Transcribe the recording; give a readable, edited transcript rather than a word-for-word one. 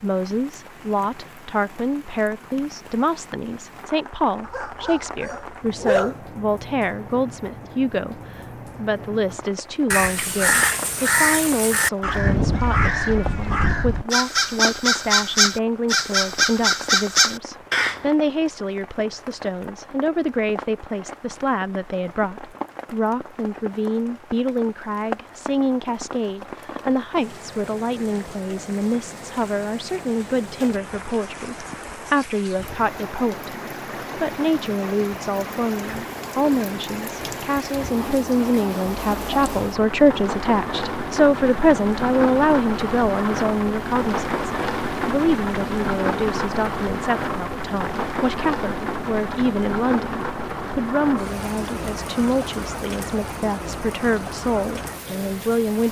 Moses, Lot, Tarquin, Pericles, Demosthenes, St. Paul, Shakespeare, Rousseau, Voltaire, Goldsmith, Hugo, but the list is too long to give. A fine old soldier in spotless uniform, with waxed white mustache and dangling sword, conducts the visitors. Then they hastily replaced the stones, and over the grave they placed the slab that they had brought. Rock and ravine, beetling crag, singing cascade, and the heights where the lightning plays and the mists hover are certainly good timber for poetry, after you have caught your poet. But nature eludes all formula. All mansions, castles, and prisons in England have chapels or churches attached, so for the present I will allow him to go on his own recognizance, believing that he will reduce his documents at the proper time. What Catholic, were it even in London, could rumble around it as tumultuously as Macbeth's perturbed soul and William